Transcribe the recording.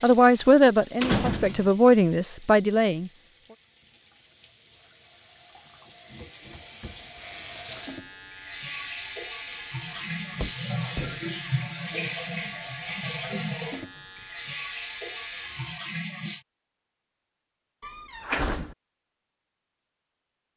Otherwise, were there but any prospect of avoiding this by delaying,